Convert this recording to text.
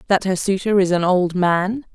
That her suitor is an old man?